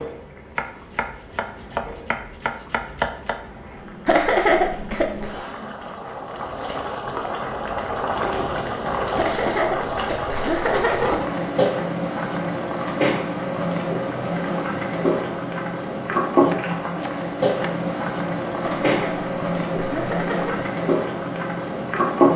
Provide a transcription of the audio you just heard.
(no speech)